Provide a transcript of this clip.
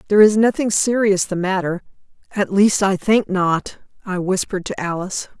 "There is nothing serious the matter. At least I think not," I whispered to Alice.